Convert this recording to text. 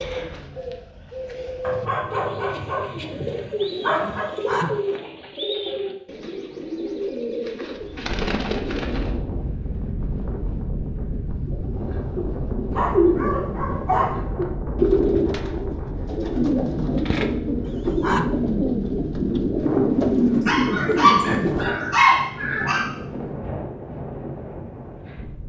(no speech)